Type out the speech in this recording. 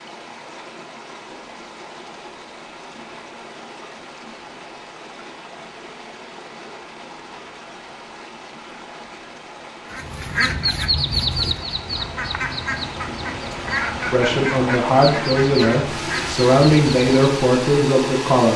Pressure on the hard frozen earth surrounding the inner portions of the column.